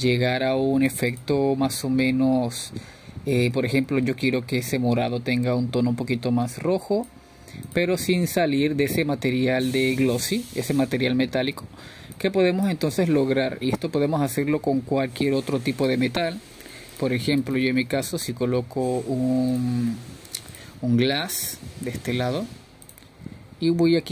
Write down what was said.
llegar a un efecto más o menos, por ejemplo, yo quiero que ese morado tenga un tono un poquito más rojo, pero sin salir de ese material de glossy, ese material metálico, que podemos entonces lograr. Y esto podemos hacerlo con cualquier otro tipo de metal. Por ejemplo, yo en mi caso, si coloco un glass de este lado y voy aquí